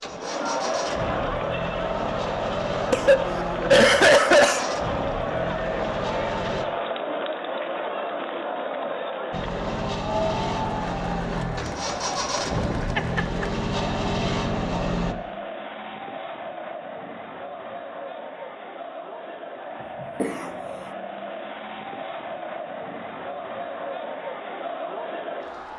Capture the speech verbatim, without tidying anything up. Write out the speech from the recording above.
(no speech)